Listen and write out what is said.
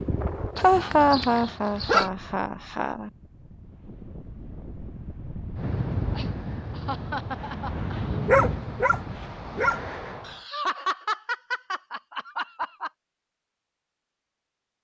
Ha ha ha ha ha ha ha.